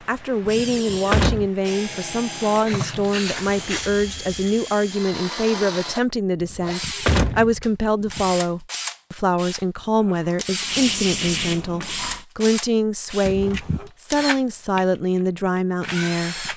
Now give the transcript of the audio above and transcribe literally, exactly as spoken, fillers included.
After waiting and watching in vain for some flaw in the storm that might be urged as a new argument in favour of attempting the descent, I was compelled to follow. The flowers in calm weather is infinitely gentle, glinting, swaying, settling silently in the dry mountain air.